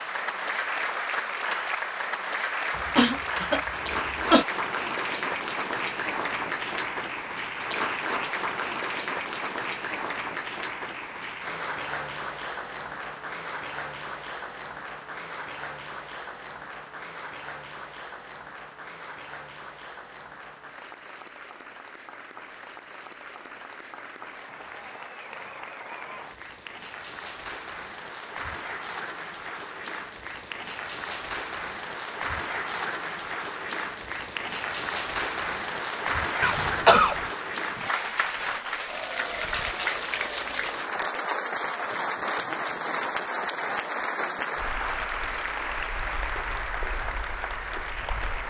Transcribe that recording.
(no speech)